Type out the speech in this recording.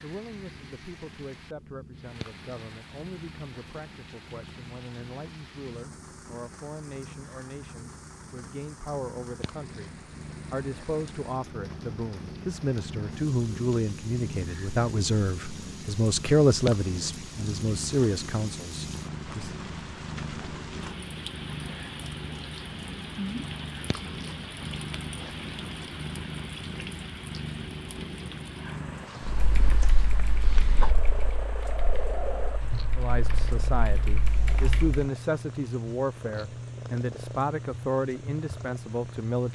The willingness of the people to accept representative government only becomes a practical question when an enlightened ruler, or a foreign nation or nations who have gained power over the country, are disposed to offer it the boon. This minister, to whom Julian communicated without reserve his most careless levities and his most serious counsels, society is through the necessities of warfare and the despotic authority indispensable to military